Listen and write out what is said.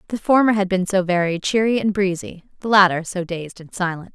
The former had been so very cheery and breezy, the latter so dazed and silent.